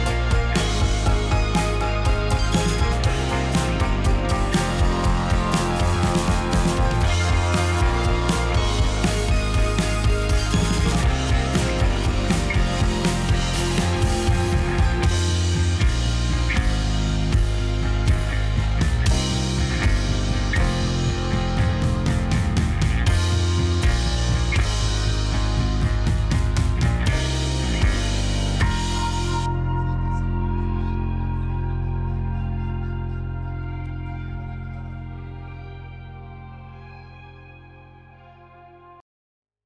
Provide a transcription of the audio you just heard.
(no speech)